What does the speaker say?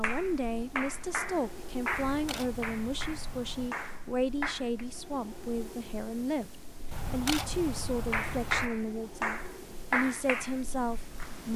One day, Mr. Stork came flying over the mushy squshy, wady shady swamp where the heron lived, and he too saw the reflection in the water, and he said to himself,